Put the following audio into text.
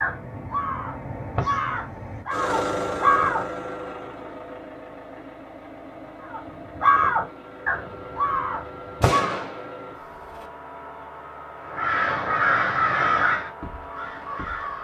(no speech)